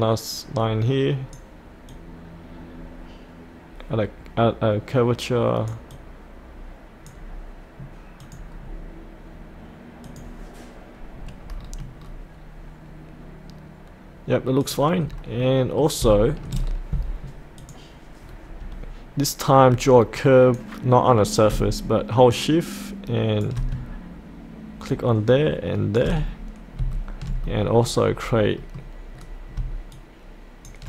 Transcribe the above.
Plus 9 here. Add a curvature. Yep, it looks fine. And also, this time draw a curve not on a surface, but hold shift and click on there and there, and also create